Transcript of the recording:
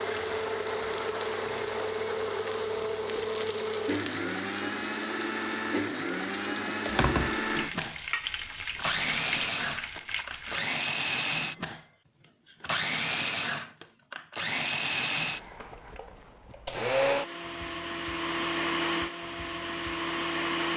(no speech)